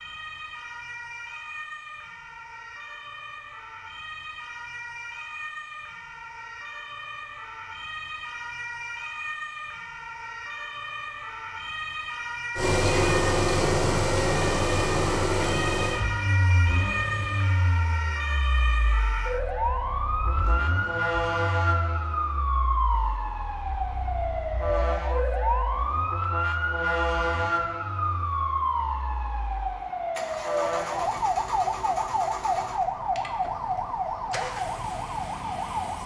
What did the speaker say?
(no speech)